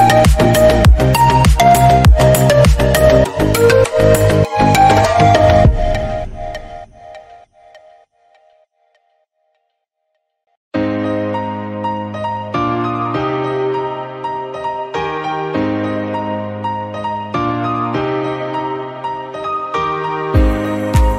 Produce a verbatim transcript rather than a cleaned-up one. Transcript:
(no speech)